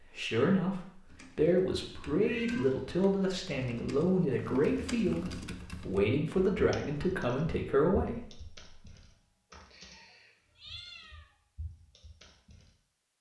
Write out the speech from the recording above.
Sure enough, there was brave little Tilda standing alone in a great field, waiting for the dragon to come and take her away.